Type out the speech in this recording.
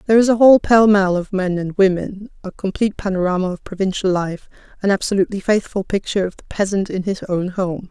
There is a whole pell-mell of men and women, a complete panorama of provincial life, an absolutely faithful picture of the peasant in his own home.